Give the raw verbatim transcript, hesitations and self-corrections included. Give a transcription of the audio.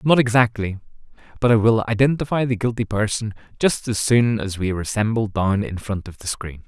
Not exactly, but I will identify the guilty person just as soon as we are assembled down in front of the screen.